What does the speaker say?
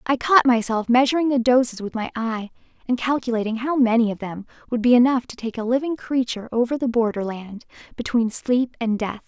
I caught myself measuring the doses with my eye and calculating how many of them would be enough to take a living creature over the borderland between sleep and death.